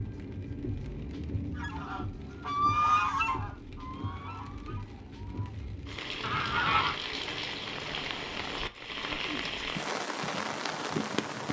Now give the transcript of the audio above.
(no speech)